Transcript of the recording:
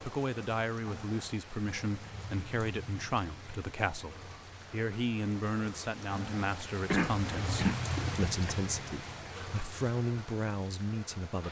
took away the diary with Lucy's permission, and carried it in triumph to the castle. Here he and Bernard sat down to master its contents. Let intensity, my frowning brows meeting above a